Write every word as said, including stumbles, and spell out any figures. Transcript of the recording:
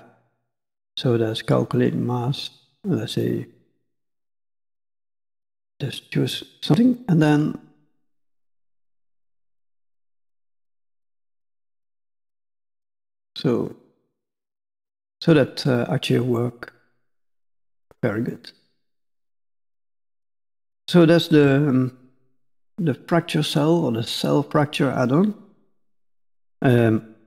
So let's calculate mass. Let's say, just choose something, and then so so that uh, actually work very good. So that's the um, the fracture cell or the cell fracture add-on. Um,